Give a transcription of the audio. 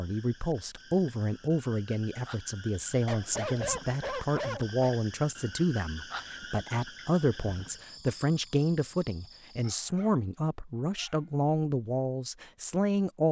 He repulsed over and over again the efforts of the assailants against that part of the wall entrusted to them, but at other points the French gained a footing, and swarming up rushed along the walls, slaying all